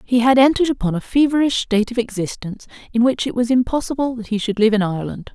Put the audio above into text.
He had entered upon a feverish state of existence in which it was impossible that he should live in Ireland.